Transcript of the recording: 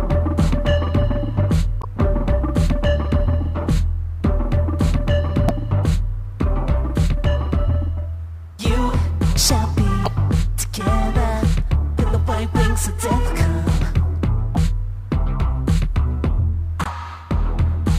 (no speech)